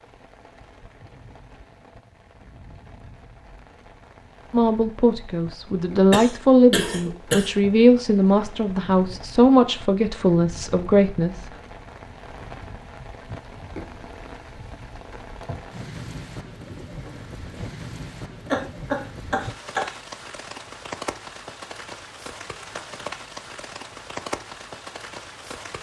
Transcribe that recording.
Marble porticos with the delightful liberty which reveals in the master of the house so much forgetfulness of greatness.